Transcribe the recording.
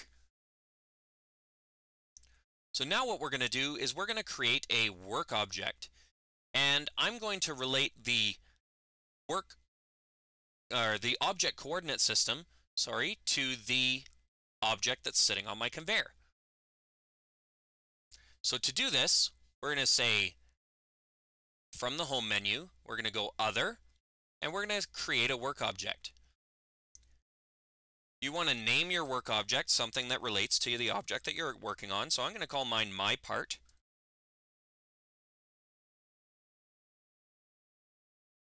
So now what we're going to do is we're going to create a work object, and I'm going to relate the object coordinate system, to the object that's sitting on my conveyor. So to do this, we're going to say from the home menu, we're going to go Other, and we're going to create a work object. You want to name your work object something that relates to the object that you're working on. So I'm going to call mine My Part.